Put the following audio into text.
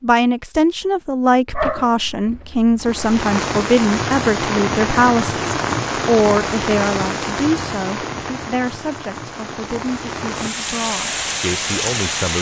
By an extension of the like precaution, kings are sometimes forbidden ever to leave their palaces, or, if they are allowed to do so, their subjects are forbidden to see them abroad. It's the only summer